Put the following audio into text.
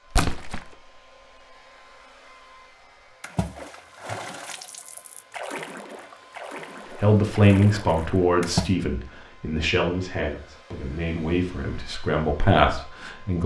held the flaming spunk towards Stephen in the shell in his hands, and it made way for him to scramble past and go